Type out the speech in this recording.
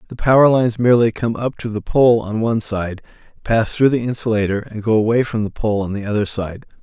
The power lines merely come up to the pole on one side, pass through the insulator, and go away from the pole on the other side.